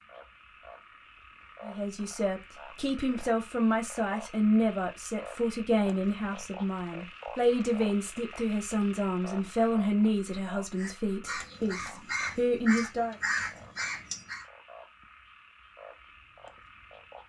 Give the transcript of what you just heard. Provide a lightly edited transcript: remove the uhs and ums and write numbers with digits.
He has usurped, keep himself from my sight, and never set foot again in house of mine. Lady Devine slipped through her son's arms and fell on her knees at her husband's feet, who in his